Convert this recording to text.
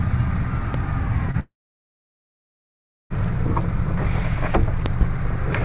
(no speech)